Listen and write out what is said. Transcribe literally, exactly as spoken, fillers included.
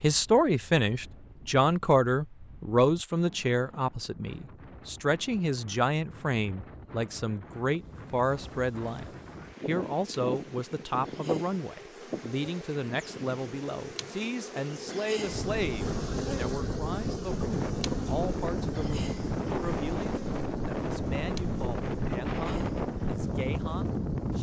His story finished, John Carter rose from the chair opposite me, stretching his giant frame like some great forest-bred lion. Here also was the top of the runway, leading to the next level below. "Seize and slay the slave!" There were cries of approval from all parts of the room, revealing that this man you call Manhan is Gahan.